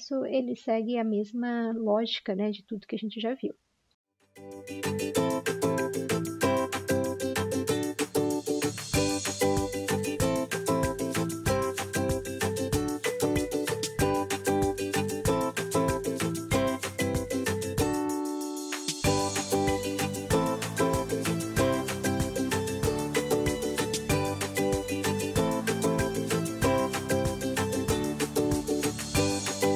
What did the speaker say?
ele segue a mesma lógica, né, de tudo que a gente já viu.